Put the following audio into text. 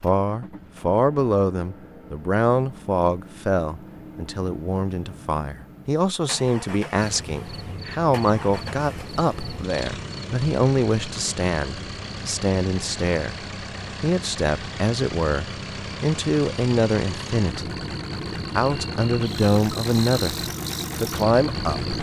Far, far below them, the brown fog fell until it warmed into fire. He also seemed to be asking how Michael got up there, but he only wished to stand and stare. He had stepped, as it were, into another infinity, out under the dome of another, to climb up